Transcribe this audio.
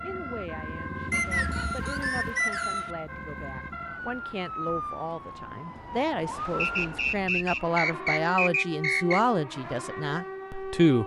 In a way I am, she said, but in another sense I'm glad to go back. One can't loaf all the time. That, I suppose, means cramming up a lot of biology and zoology, does it not? 2.